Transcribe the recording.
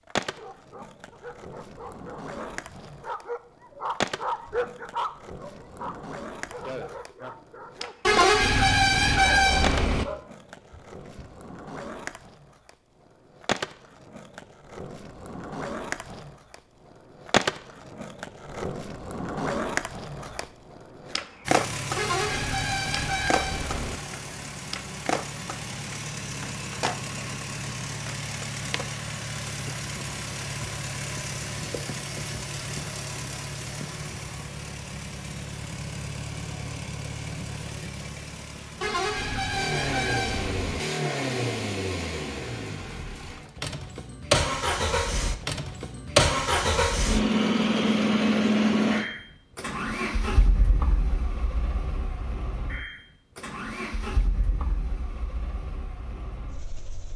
(no speech)